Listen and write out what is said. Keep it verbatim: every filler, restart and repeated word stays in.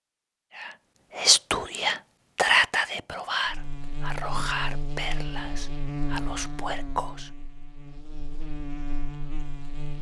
Estudia, trata de probar, arrojar perlas a los puercos.